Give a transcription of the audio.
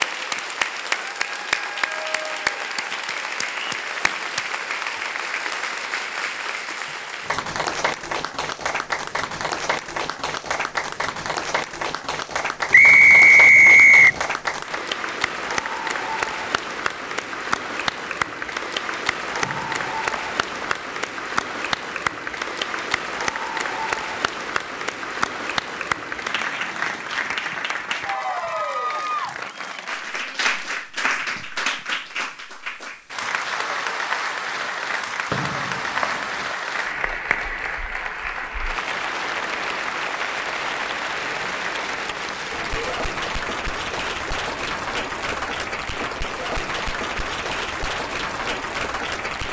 (no speech)